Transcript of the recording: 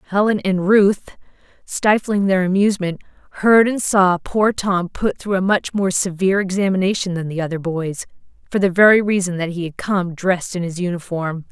Helen and Ruth, stifling their amusement, heard and saw poor Tom put through a much more severe examination than the other boys, for the very reason that he had come dressed in his uniform.